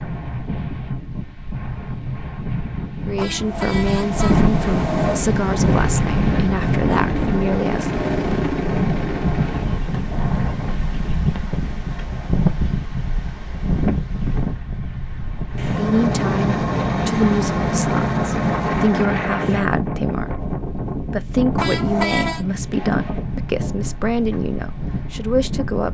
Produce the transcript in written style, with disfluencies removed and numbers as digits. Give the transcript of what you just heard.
Creation for a man suffering from cigars of last night, and after that for nearly as long. Gaining time to the music of the slots. Think you are half mad, Tamar. But think what you may, must be done. I guess Miss Brandon, should wish to go up